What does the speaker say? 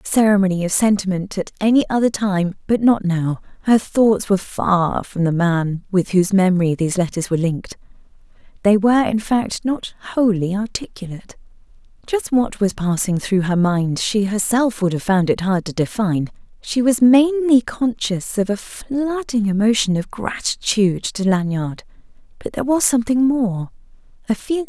ceremony of sentiment at any other time, but not now. Her thoughts were far from the man with whose memory these letters were linked. They were, in fact, not wholly articulate. Just what was passing through her mind she herself would have found it hard to define. She was mainly conscious of a flooding emotion of gratitude to Lanyard. But there was something more, a feeling